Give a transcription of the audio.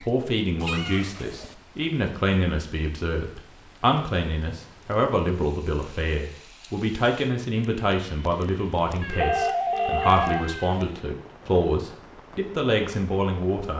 Poor feeding will induce this, even if cleanliness be observed. Uncleanliness, however liberal the bill of fare, will be taken as an invitation by the little biting pests and heartily responded to. Clause: dip the legs in boiling water